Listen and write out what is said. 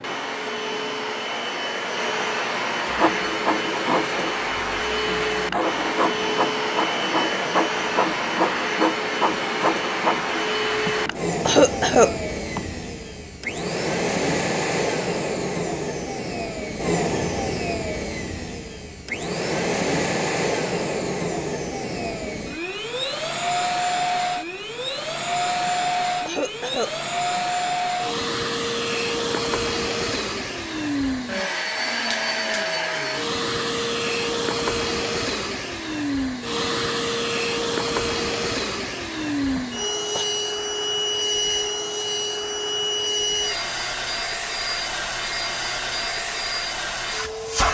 (no speech)